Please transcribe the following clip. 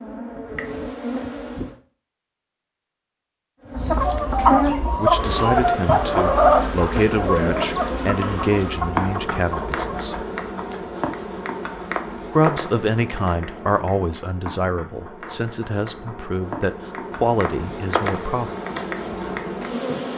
which decided him to locate a ranch and engage in the range cattle business. Grubs of any kind are always undesirable, since it has been proved that quality is more profitable.